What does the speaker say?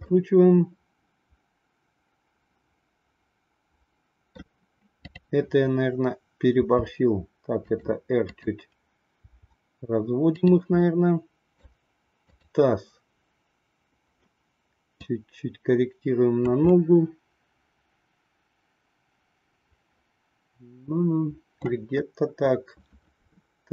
Вкручиваем. Это я, наверное, переборщил. Так, это R чуть разводим их, наверное. Таз чуть-чуть корректируем на ногу. Ну, где-то так.